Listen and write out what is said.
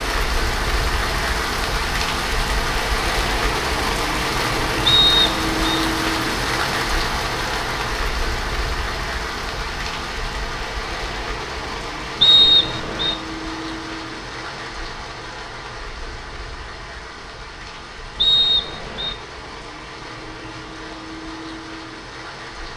(no speech)